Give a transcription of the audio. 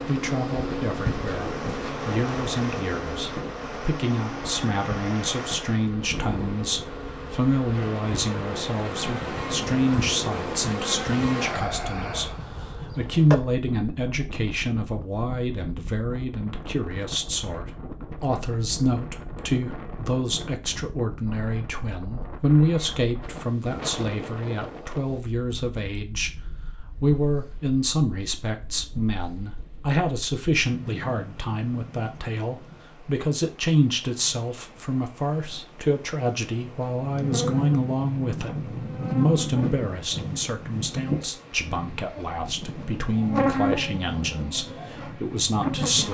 We traveled everywhere, years and years, picking up smatterings of strange tones, familiarizing ourselves with strange sights and strange customs, accumulating an education of a wide and varied and curious sort. Author's note to those extraordinary twin. When we escaped from that slavery at 12 years of age, we were in some respects men. I had a sufficiently hard time with that tale, because it changed itself from a farce to a tragedy while I was going along with it. A most embarrassing circumstance. Spunk at last between the clashing engines. It was not to sleep.